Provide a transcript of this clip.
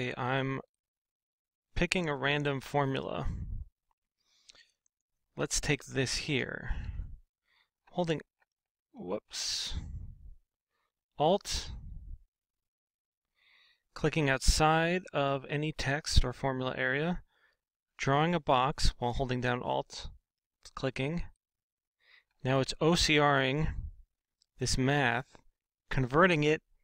I'm picking a random formula. Let's take this here. Holding, whoops, Alt, clicking outside of any text or formula area, drawing a box while holding down Alt, clicking. Now it's OCRing this math, converting it